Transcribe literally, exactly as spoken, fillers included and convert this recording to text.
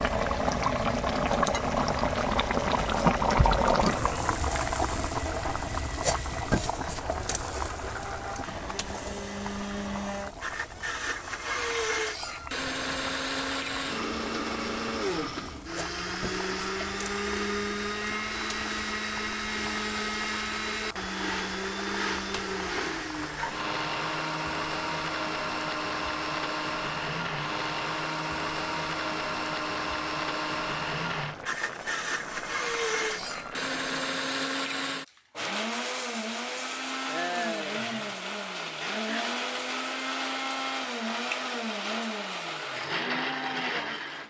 (no speech)